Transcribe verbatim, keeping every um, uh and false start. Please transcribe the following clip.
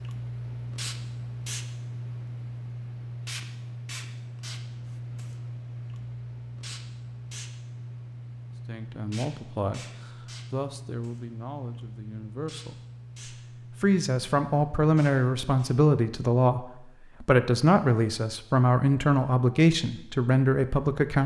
Distinct and multiply. Thus, there will be knowledge of the universal. Frees us from all preliminary responsibility to the law, but it does not release us from our internal obligation to render a public account